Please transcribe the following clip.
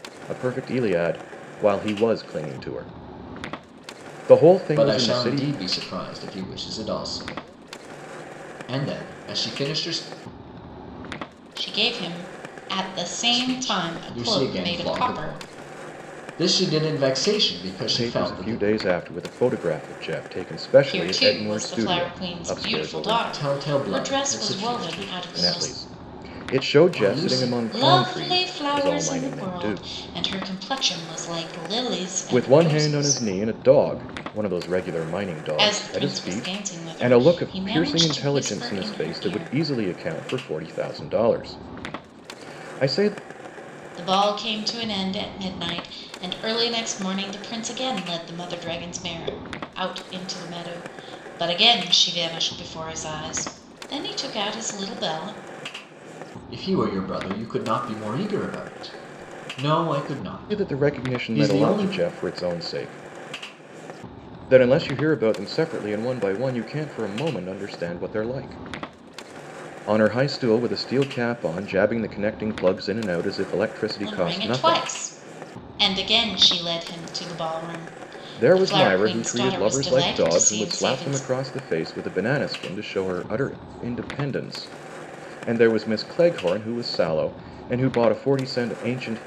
A perfect Iliad, while he was clinging to her. The whole thing was in the city. But I shall indeed be surprised if he wishes it also. And then, as she finished her... She gave him, at the same time, a cloak made of copper. This she did in vexation because she felt that... a few days after with a photograph of Jeff taken specially at Edmore's studio upstairs over her dress was woven out of Netley's. It showed Jeff sitting among palm trees, as all mighty men do, and her complexion was like lilies with one hand on his knee and a dog, one of those regular mining dogs, at his feet, and a look of piercing intelligence in his face that would easily account for $40,000. I say the ball came to an end at midnight, and early next morning the prince again led the mother dragon's mare out into the meadow, but again she vanished before his eyes. Then he took out his little bell. If he were your brother, you could not be more eager about it. No, I could not. That the recognition meant a lot to Jeff for its own sake. That unless you hear about them separately and one by one, you can't for a moment understand what they're like. On her high stool with a steel cap on, jabbing the connecting plugs in and out as if electricity cost nothing. Twice. And again she led him to the ballroom. There was Myra, who treated lovers like dogs and would slap them across the face with a banana skin to show her utter independence. And there was Miss Cleghorn, who was sallow, and who bought a 40-cent ancient